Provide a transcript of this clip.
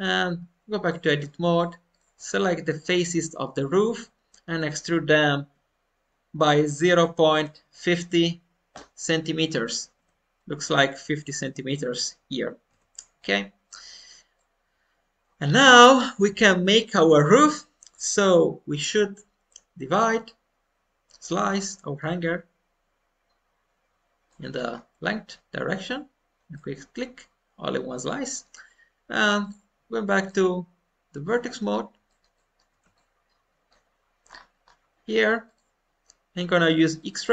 and go back to edit mode, select the faces of the roof and extrude them by 0.50 centimeters. Looks like 50 centimeters here. Okay. And now we can make our roof. So we should divide, slice our hanger in the length direction. A quick click, all in one slice. And go back to the vertex mode. Here, I'm gonna use X-ray